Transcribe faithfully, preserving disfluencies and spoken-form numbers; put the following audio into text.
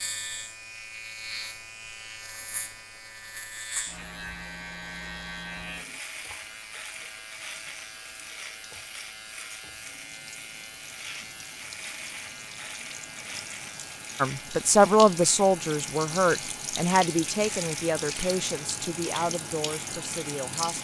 But several of the soldiers were hurt and had to be taken with the other patients to the out-of-doors Presidio hospital.